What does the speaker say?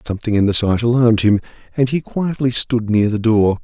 something in the sight alarmed him, and he quietly stood near the door.